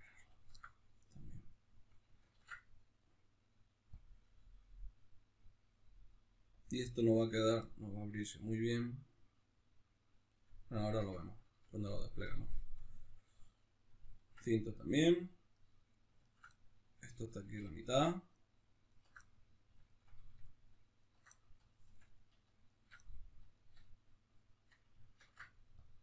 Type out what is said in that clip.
تمام. Y esto nos va a quedar, nos va a abrirse muy bien. Ahora lo vemos cuando lo desplegamos. Cinto también. Esto está aquí en la mitad.